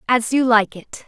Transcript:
As you like it.